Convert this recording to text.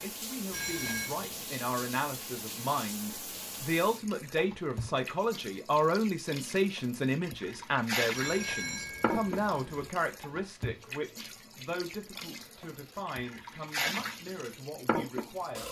If we have been right in our analysis of mind, the ultimate data of psychology are only sensations and images and their relations. Come now to a characteristic which, though difficult to define, comes much nearer to what we require